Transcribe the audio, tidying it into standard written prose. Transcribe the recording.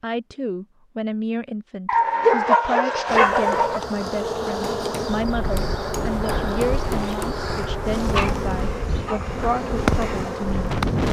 I too, when a mere infant, was deprived by death of my best friend, my mother, and the years and months which then rolled by were fraught with trouble to me.